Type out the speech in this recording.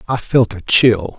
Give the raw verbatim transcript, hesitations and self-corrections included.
I felt a chill.